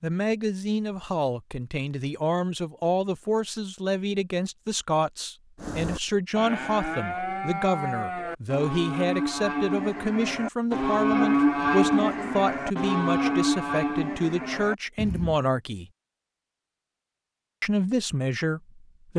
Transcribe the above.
The magazine of Hull contained the arms of all the forces levied against the Scots, and Sir John Hotham, the governor, though he had accepted of a commission from the Parliament, was not thought to be much disaffected to the Church and monarchy. Of this measure,